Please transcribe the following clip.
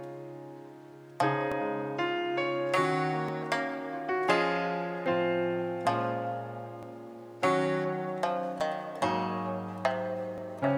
(no speech)